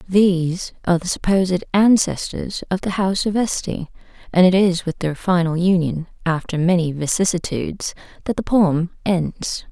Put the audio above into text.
These are the supposed ancestors of the House of Este, and it is with their final union, after many vicissitudes, that the poem ends.